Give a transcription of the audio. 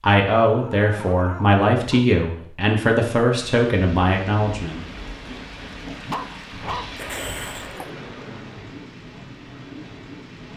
I owe, therefore, my life to you, and for the first token of my acknowledgement.